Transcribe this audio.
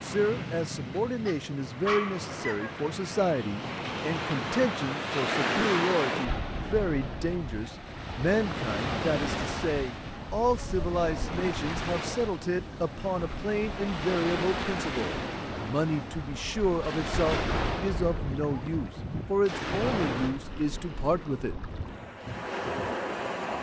Sir, as subordination is very necessary for society, and contention for superiority very dangerous, mankind, that is to say, all civilized nations have settled it upon a plain invariable principle. Money, to be sure of itself, is of no use, for its only use is to part with it.